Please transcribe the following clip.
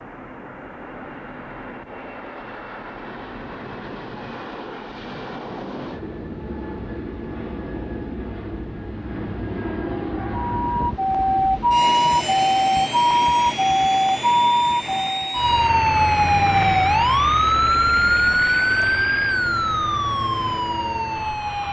(no speech)